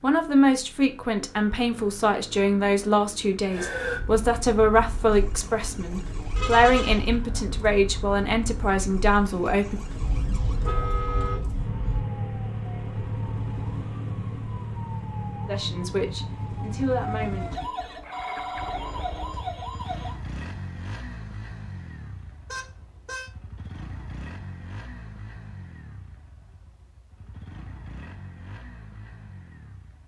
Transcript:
One of the most frequent and painful sights during those last 2 days was that of a wrathful expressman, flaring in impotent rage while an enterprising damsel opened possessions which, until that moment,